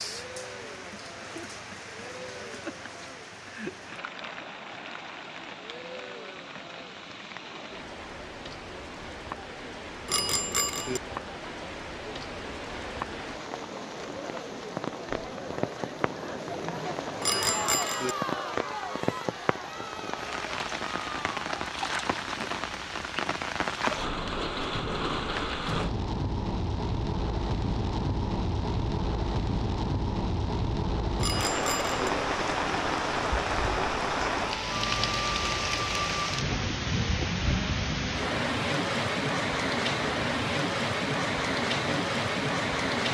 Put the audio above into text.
(no speech)